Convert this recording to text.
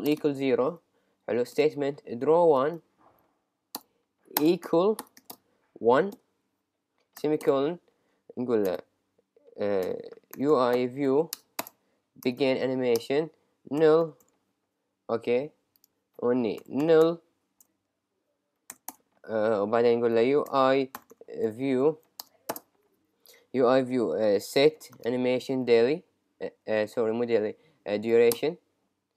equal 0. حلو. statement draw 1 equal 1 semicolon نقول له UI view begin animation null. اوكي وني null وبعدين نقول له UI view set animation daily sorry مو daily duration